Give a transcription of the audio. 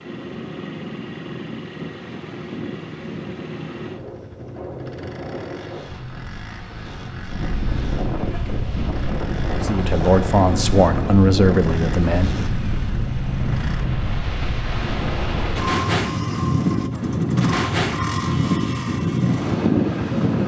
It seemed had Lord Fawn sworn unreservedly that the man